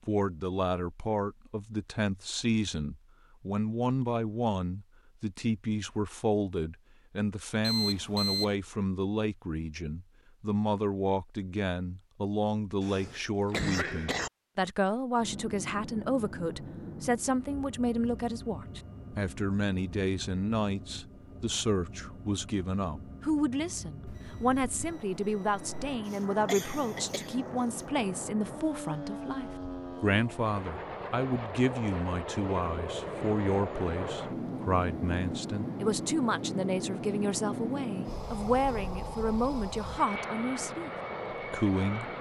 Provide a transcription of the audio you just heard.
toward the latter part of the 10th season, when one by one the teepees were folded and the families went away from the lake region, the mother walked again along the lake shore weeping. That girl, while she took his hat and overcoat, said something which made him look at his watch. After many days and nights, the search was given up. Who would listen? One had simply to be without stain and without reproach to keep one's place in the forefront of life. Grandfather, I would give you my 2 eyes for your place, cried Manston. It was too much in the nature of giving yourself away, of wearing for a moment your heart on your sleeve. Cooing